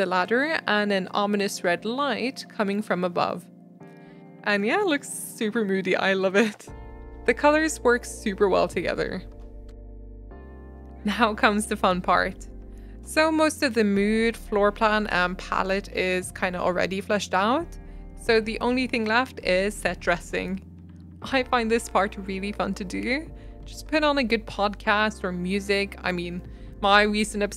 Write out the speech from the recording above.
the ladder and an ominous red light coming from above. And yeah, it looks super moody. I love it. The colors work super well together. Now comes the fun part. So most of the mood, floor plan and palette is kind of already fleshed out. So the only thing left is set dressing. I find this part really fun to do. Just put on a good podcast or music. I mean, my recent